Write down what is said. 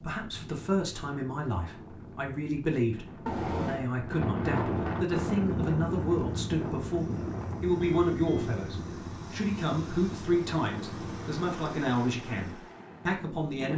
Perhaps for the first time in my life, I really believed, nay, I could not doubt, that a thing of another world stood before me. He will be one of your fellows. Should he come, hoot 3 times, as much like an owl as you can. Pack upon the enemy